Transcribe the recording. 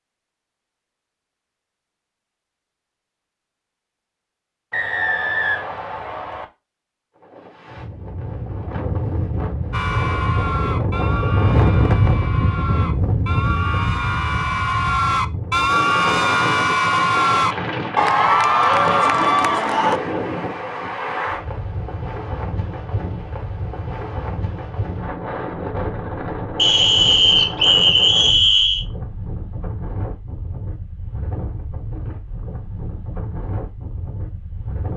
(no speech)